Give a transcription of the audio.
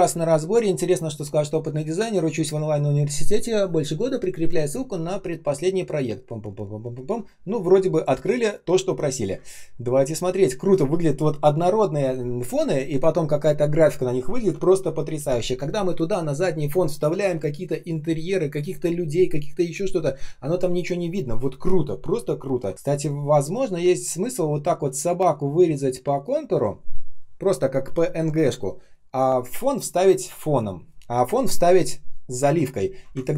На разборе. Интересно, что скажет опытный дизайнер. Учусь в онлайн-университете больше года. Прикрепляю ссылку на предпоследний проект. Ну, вроде бы открыли то, что просили. Давайте смотреть. Круто выглядят вот однородные фоны, и потом какая-то графика на них выглядит просто потрясающе. Когда мы туда на задний фон вставляем какие-то интерьеры, каких-то людей, каких-то еще что-то, оно там ничего не видно. Вот круто, просто круто. Кстати, возможно, есть смысл вот так вот собаку вырезать по контуру, просто как PNG-шку. А фон вставить фоном, а фон вставить заливкой. И тогда